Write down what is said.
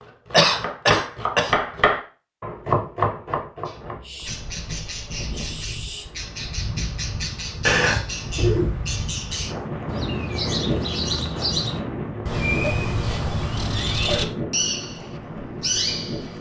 (no speech)